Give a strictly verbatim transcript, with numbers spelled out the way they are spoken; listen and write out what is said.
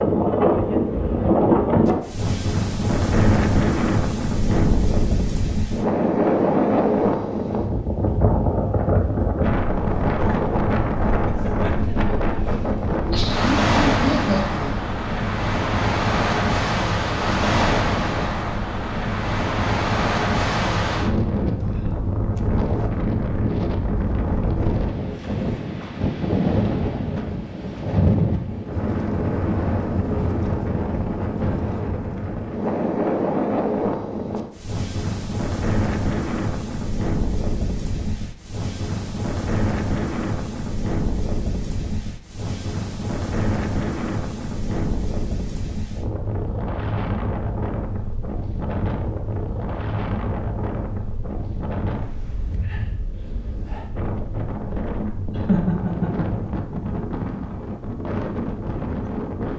(no speech)